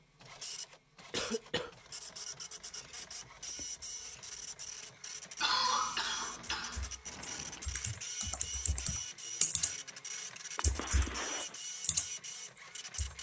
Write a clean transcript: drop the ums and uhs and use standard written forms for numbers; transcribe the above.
(no speech)